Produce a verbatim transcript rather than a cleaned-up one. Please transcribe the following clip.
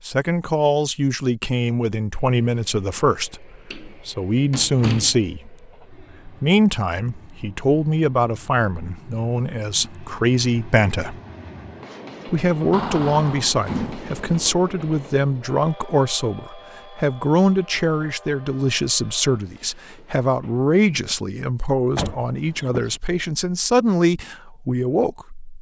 Second calls usually came within twenty minutes of the first, so we'd soon see. Meantime, he told me about a fireman known as Crazy Banta. We have worked along beside them, have consorted with them drunk or sober, have grown to cherish their delicious absurdities, have outrageously imposed on each other's patience, and suddenly we awoke